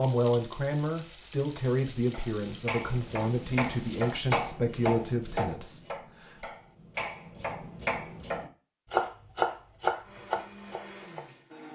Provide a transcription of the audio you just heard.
Cromwell and Cranmer still carried the appearance of a conformity to the ancient speculative tenets.